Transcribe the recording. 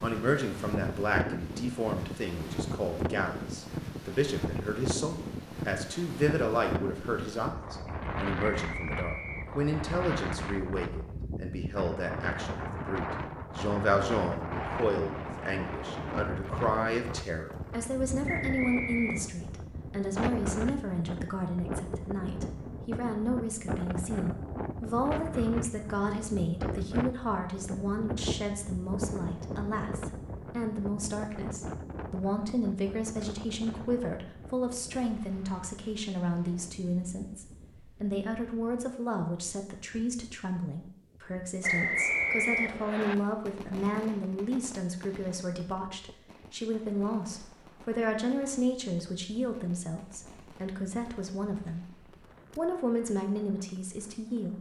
On emerging from that black and deformed thing which is called galleys, the bishop had hurt his soul, as too vivid a light would have hurt his eyes on emerging from the dark. When intelligence reawakened and beheld that action of the brute, Jean Valjean recoiled with anguish and uttered a cry of terror. As there was never anyone in the street, and as Marius never entered the garden except at night, he ran no risk of being seen. Of all the things that God has made, the human heart is the one which sheds the most light, alas, and the most darkness. The wanton and vigorous vegetation quivered, full of strength and intoxication around these two innocents, and they uttered words of love which set the trees to trembling. Per existence, Cosette had fallen in love with a man in the least unscrupulous or debauched. She would have been lost, for there are generous natures which yield themselves, and Cosette was one of them. One of woman's magnanimities is to yield.